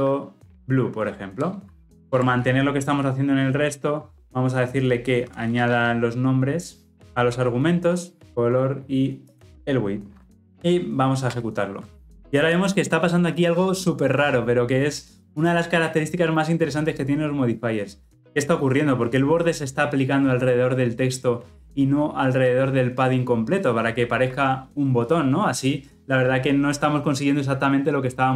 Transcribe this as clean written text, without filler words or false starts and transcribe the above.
blue, por ejemplo. Por mantener lo que estamos haciendo en el resto, vamos a decirle que añadan los nombres a los argumentos, color y el weight. Y vamos a ejecutarlo. Y ahora vemos que está pasando aquí algo súper raro, pero que es una de las características más interesantes que tienen los modifiers. ¿Qué está ocurriendo? Porque el borde se está aplicando alrededor del texto y no alrededor del padding completo, para que parezca un botón, ¿no? Así, la verdad que no estamos consiguiendo exactamente lo que estábamos